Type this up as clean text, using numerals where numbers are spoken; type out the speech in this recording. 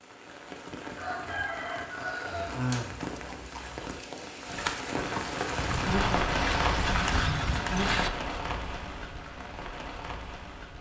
(no speech)